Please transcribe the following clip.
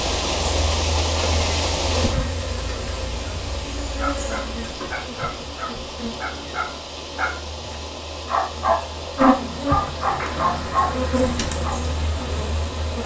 (no speech)